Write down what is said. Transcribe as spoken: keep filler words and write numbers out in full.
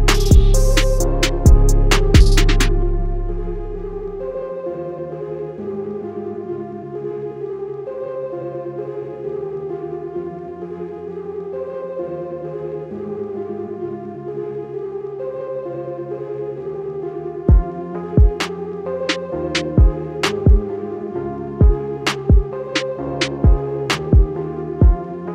(no speech)